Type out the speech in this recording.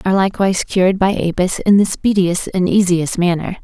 are likewise cured by Apis in the speediest and easiest manner.